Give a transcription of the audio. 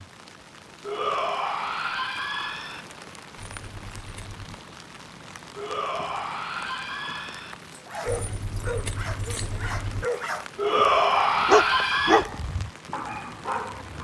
(no speech)